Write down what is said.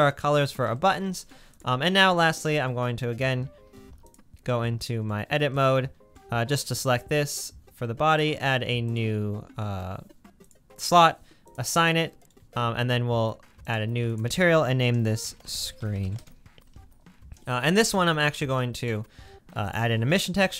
our colors for our buttons. And now lastly, I'm going to again go into my edit mode just to select this for the body, add a new slot, assign it, and then we'll add a new material and name this screen. And this one I'm actually going to add an emission texture.